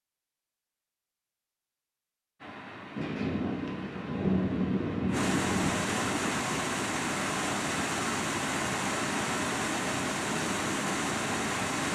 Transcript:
(no speech)